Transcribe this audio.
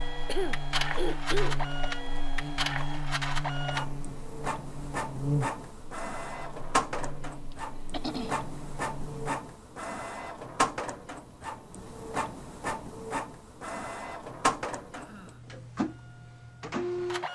(no speech)